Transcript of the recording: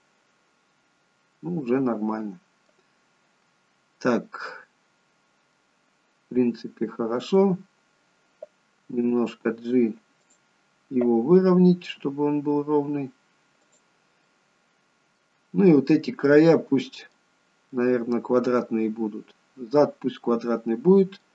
Ну, уже нормально. Так, в принципе, хорошо. Немножко G его выровнять, чтобы он был ровный. Ну и вот эти края пусть, наверное, квадратные будут. Зад пусть квадратный будет.